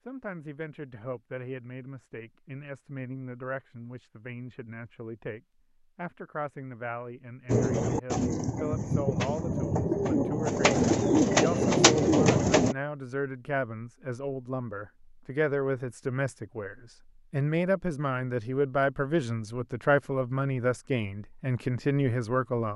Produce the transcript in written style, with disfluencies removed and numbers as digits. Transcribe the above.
Sometimes he ventured to hope that he had made a mistake in estimating the direction which the vein should naturally take. After crossing the valley and entering the hill, Philip sold all the tools but 2 or 3 things. He also sold one of the now deserted cabins as old lumber, together with its domestic wares, and made up his mind that he would buy provisions with the trifle of money thus gained, and continue his work alone.